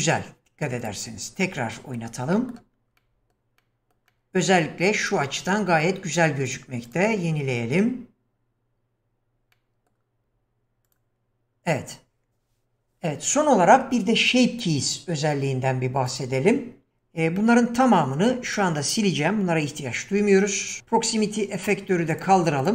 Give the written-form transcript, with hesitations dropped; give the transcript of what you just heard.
Güzel. Dikkat ederseniz. Tekrar oynatalım. Özellikle şu açıdan gayet güzel gözükmekte. Yenileyelim. Evet. Evet. Son olarak bir de Shape Keys özelliğinden bir bahsedelim. Bunların tamamını şu anda sileceğim. Bunlara ihtiyaç duymuyoruz. Proximity efektörü de kaldıralım.